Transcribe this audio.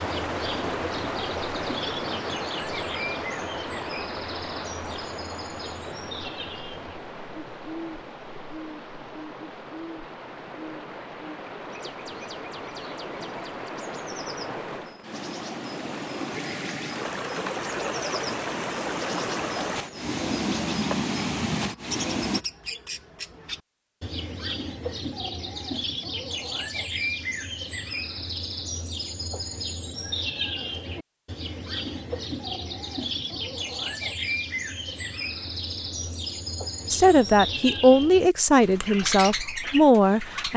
Instead of that he only excited himself more